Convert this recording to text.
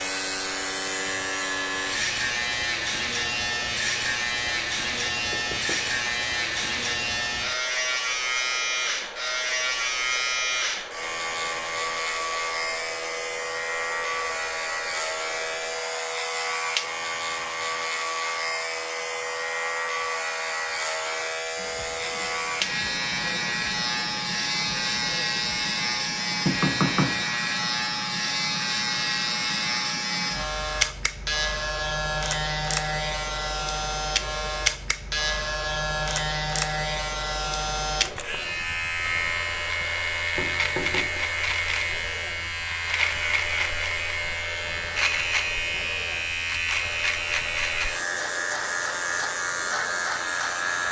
(no speech)